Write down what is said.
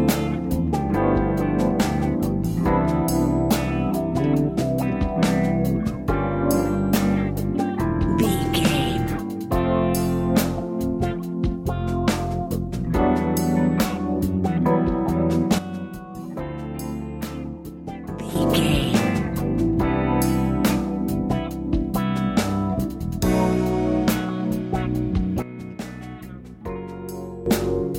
(no speech)